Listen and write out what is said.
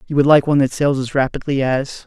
You would like one that sells as rapidly as